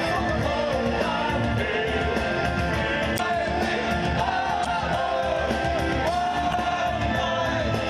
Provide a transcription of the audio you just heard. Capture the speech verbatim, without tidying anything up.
(no speech)